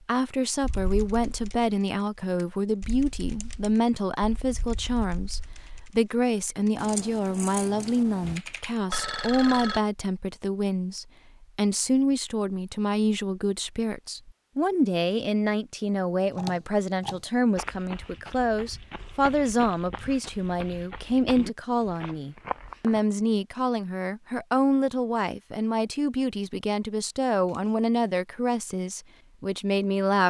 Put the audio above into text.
After supper, we went to bed in the alcove where the beauty, the mental and physical charms, the grace and the ardor of my lovely nun cast all my bad temper to the winds, and soon restored me to my usual good spirits. One day in 1908, when my presidential term was coming to a close, Father Zom, a priest whom I knew, came in to call on me. Memsnie, calling her own little wife, and my two beauties began to bestow on one another caresses, which made me laugh